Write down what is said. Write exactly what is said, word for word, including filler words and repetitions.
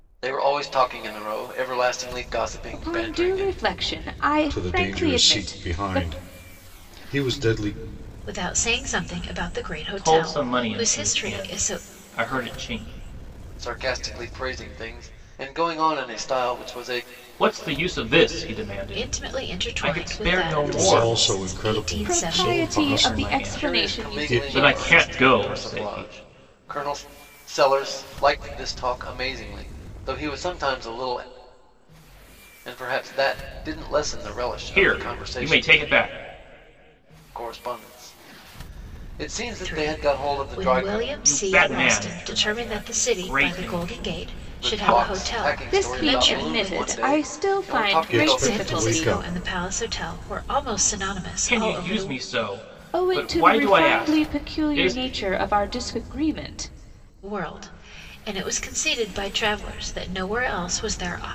They were always talking in a row, everlastingly gossiping, On bantering. due reflection, I to the dangerous admit seat behind. He was deadly. Without saying something about the great hotel, some money whose history is so... I heard it chink. Sarcastically praising things, and going on in a style which was a... What's the use of this, he demanded. Intimately intertwined I could spare with no that more. Also incredible. Propriety of the explanation. Then I can't go, said he. Colonel Sellers liked this talk amazingly, though he was sometimes a little... And perhaps that didn't lessen the relish Here, of the conversation. You may take it back. Correspondence. It seems that they had got hold of the dry When William C. Austin determined that the city Great by the Golden Gate should have a hotel. This feature admitted, I still find great difficulty. And the Palace Hotel were almost synonymous. Can you use me so? Owing to the refinedly peculiar nature of our disagreement. World, and it was conceded by travelers that nowhere else was there